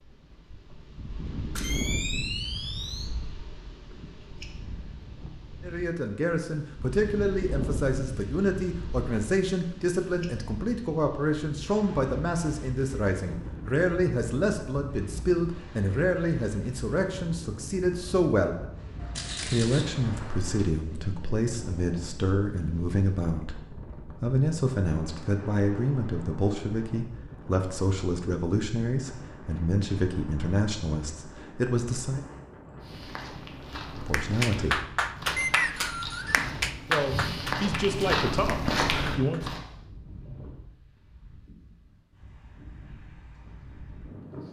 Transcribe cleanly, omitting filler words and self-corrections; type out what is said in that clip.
And Garrison particularly emphasizes the unity, organization, discipline, and complete cooperation shown by the masses in this rising. Rarely has less blood been spilled, and rarely has an insurrection succeeded so well. The election of the Presidium took place amid stir and moving about. Avanessov announced that by agreement of the Bolsheviki, left socialist revolutionaries, and Mensheviki internationalists, it was decided proportionality. Well, he's just like the top. You want?